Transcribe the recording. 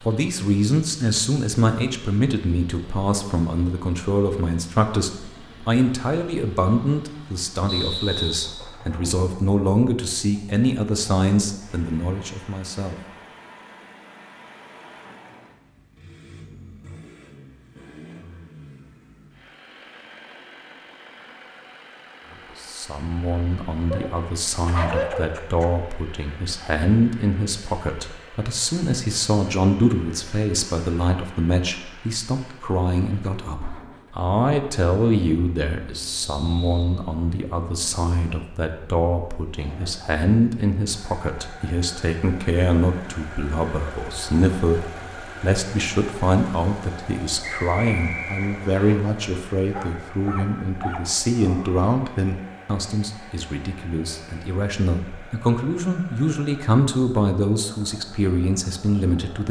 For these reasons, as soon as my age permitted me to pass from under the control of my instructors, I entirely abandoned the study of letters and resolved no longer to seek any other science than the knowledge of myself. Someone on the other side of that door putting his hand in his pocket. But as soon as he saw John Doolittle's face by the light of the match, he stopped crying and got up. I tell you, there is someone on the other side of that door putting his hand in his pocket. He has taken care not to blubber or sniffle, lest we should find out that he is crying. I'm very much afraid they threw him into the sea and drowned him. Customs is ridiculous and irrational, a conclusion usually come to by those whose experience has been limited to